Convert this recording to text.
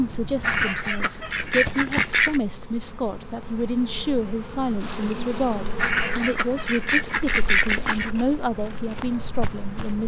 suggested themselves, yet he had promised Miss Scott that he would ensure his silence in this regard, and it was with this difficulty and no other he had been struggling when